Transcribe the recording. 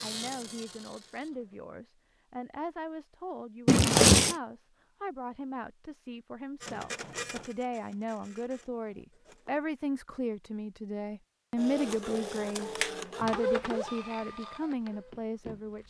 I know he is an old friend of yours, and as I was told you were in the house, I brought him out to see for himself. But today I know on good authority. Everything's clear to me today. Immitigably grave, either because he thought it becoming in a place over which